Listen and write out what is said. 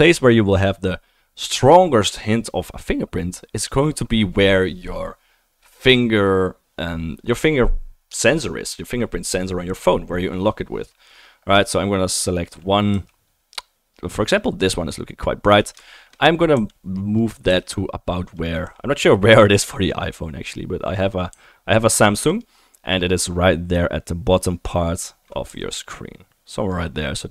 place where you will have the strongest hint of a fingerprint is going to be where your finger sensor is, your fingerprint sensor on your phone, where you unlock it with. Right, so I'm going to select one. For example, this one is looking quite bright. I'm going to move that to about where, I'm not sure where it is for the iPhone actually, but I have a Samsung, and it is right there at the bottom part of your screen. So right there. So